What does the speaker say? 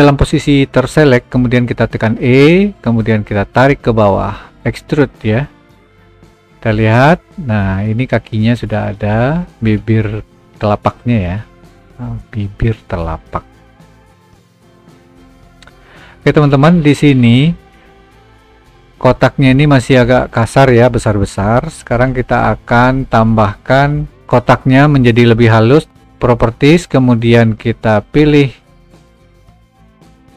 dalam posisi terselect, kemudian kita tekan E, kemudian kita tarik ke bawah, extrude ya. Kita lihat, nah ini kakinya sudah ada, bibir telapaknya ya, bibir telapak. Oke teman-teman, di sini kotaknya ini masih agak kasar ya, besar-besar. Sekarang kita akan tambahkan kotaknya menjadi lebih halus. Properties, kemudian kita pilih